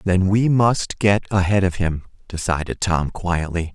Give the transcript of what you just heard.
Then we must get ahead of him, decided Tom quietly.